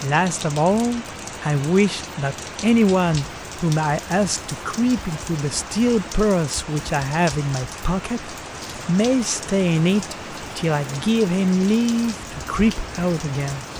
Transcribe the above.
Last of all, I wish that anyone whom I ask to creep into the steel purse which I have in my pocket may stay in it till I give him leave to creep out again.